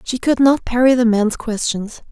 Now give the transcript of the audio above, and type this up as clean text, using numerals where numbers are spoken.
She could not parry the man's questions.